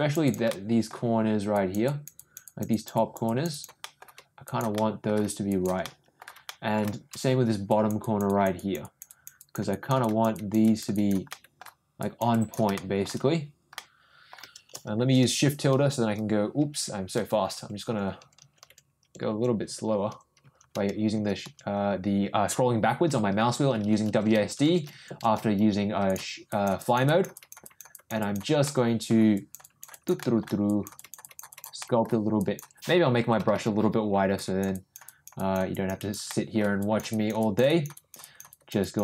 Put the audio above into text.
especially these corners right here, like these top corners. I kind of want those to be right. And same with this bottom corner right here, because I kind of want these to be like on point basically. And let me use Shift tilde so that I can go, oops, I'm so fast. I'm just gonna go a little bit slower by using the scrolling backwards on my mouse wheel and using WSD after using fly mode. And I'm just going to sculpt a little bit. Maybe I'll make my brush a little bit wider so then you don't have to sit here and watch me all day. Just go